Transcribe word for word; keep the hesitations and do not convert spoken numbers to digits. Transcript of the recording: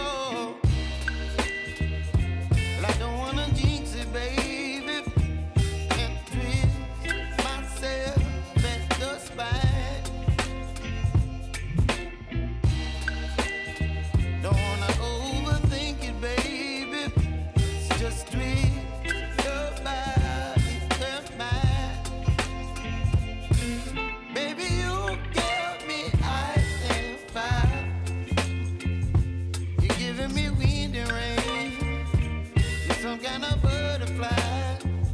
But I don't wanna jinx it, baby, and twist myself at the spine. Don't wanna overthink it, baby. It's just twist your body, your mind. Baby, you give me ice and fire. You're giving me wind and rain. You're some kind of butterfly.